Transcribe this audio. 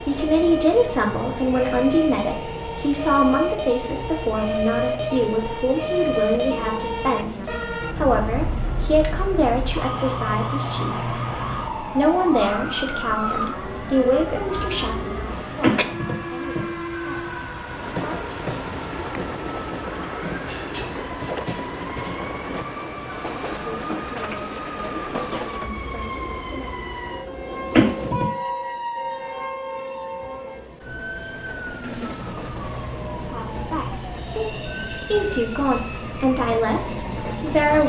And then he did assemble, and when Undine met it, he saw among the faces before him not a few with whom he would willingly have dispensed. However, he had come there to exercise his chief. No one there should cow him. He awakened Mr. Chapman at once, at any rate, What effect? Is you gone, and I left? Very